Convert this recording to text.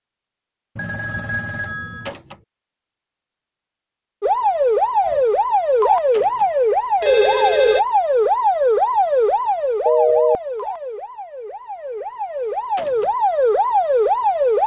(no speech)